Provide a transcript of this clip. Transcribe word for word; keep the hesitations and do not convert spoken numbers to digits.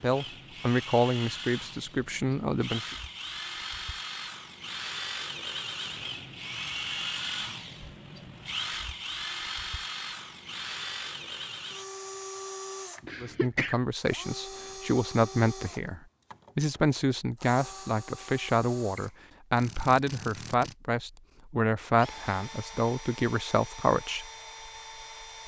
Well, I'm recalling Miss Graves' description of the benefit. Listening to conversations she was not meant to hear. This is when Susan gasped like a fish out of water and patted her fat breast with her fat hand as though to give herself courage.